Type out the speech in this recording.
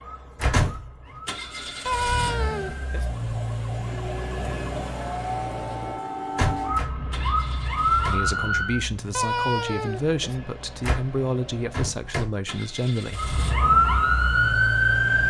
Is a contribution to the psychology of inversion, but to the embryology of the sexual emotions generally.